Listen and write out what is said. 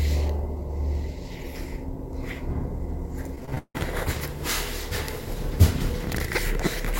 (no speech)